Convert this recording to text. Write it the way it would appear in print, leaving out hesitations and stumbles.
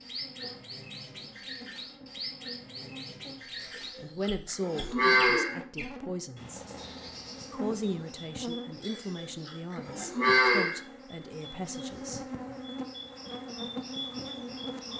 and when absorbed cause active poisons, causing irritation and inflammation of the eyes, throat and ear passages.